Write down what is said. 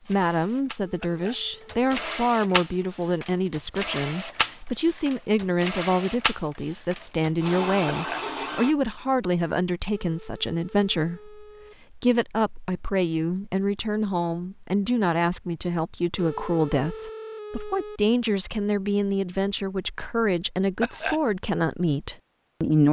"Madam," said the dervish, "they are far more beautiful than any description, but you seem ignorant of all the difficulties that stand in your way, or you would hardly have undertaken such an adventure. Give it up, I pray you, and return home, and do not ask me to help you to a cruel death." "But what dangers can there be in the adventure which courage and a good sword cannot meet?"